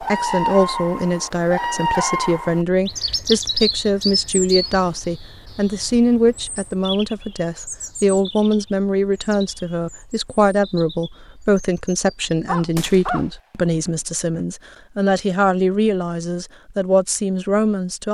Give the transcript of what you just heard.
Excellent also in its direct simplicity of rendering is the picture of Miss Juliet Darcy, and the scene in which, at the moment of her death, the old woman's memory returns to her is quite admirable, both in conception and in treatment, beneath Mr. Symonds, and that he hardly realizes that what seems romance to